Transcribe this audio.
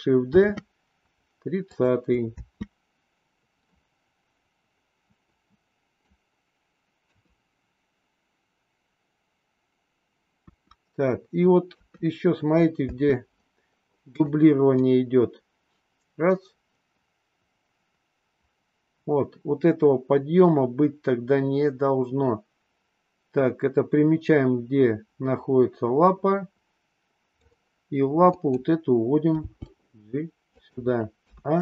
Shift-D, 30. Так, и вот еще смотрите, где дублирование идет. Раз. Вот этого подъема быть тогда не должно. Так, это примечаем, где находится лапа. И лапу вот эту уводим сюда.